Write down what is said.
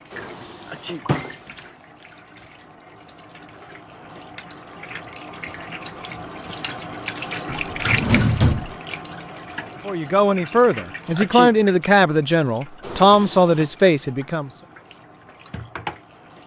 Achieve. Before you go any further, as he climbed into the cab of the General, Tom saw that his face had become so.